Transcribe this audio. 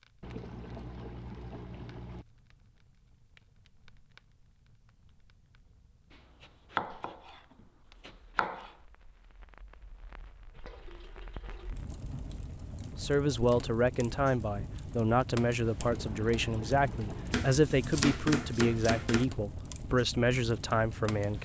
serve as well to reckon time by, though not to measure the parts of duration exactly, as if they could be proved to be exactly equal. Brisk measures of time for man